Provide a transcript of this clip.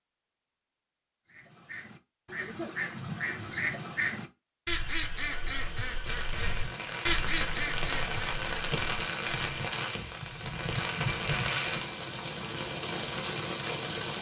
(no speech)